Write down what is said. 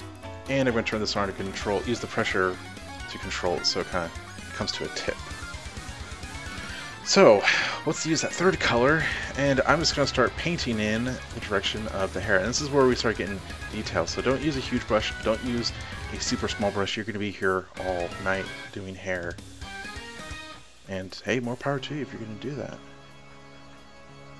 And I'm going to turn this on to control, use the pressure to control it so it kind of comes to a tip. So let's use that third color, and I'm just going to start painting in the direction of the hair. And this is where we start getting details. So don't use a huge brush, don't use a super small brush. You're going to be here all night doing hair. And hey, more power to you if you're going to do that.